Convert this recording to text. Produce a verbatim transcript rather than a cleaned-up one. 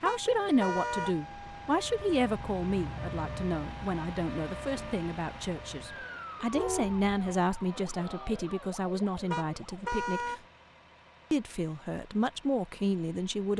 How should I know what to do? Why should he ever call me, I'd like to know, when I don't know the first thing about churches? I dare say Nan has asked me just out of pity because I was not invited to the picnic. I did feel hurt much more keenly than she would